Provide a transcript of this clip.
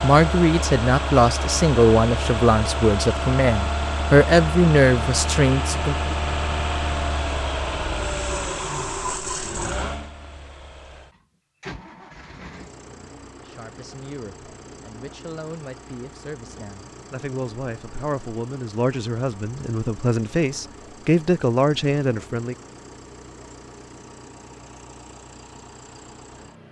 Marguerite had not lost a single one of Chauvelin's words of command. Her every nerve was trained to complete. Sharpest in Europe, and which alone might be of service now. Leffingwell's wife, a powerful woman as large as her husband, and with a pleasant face, gave Dick a large hand and a friendly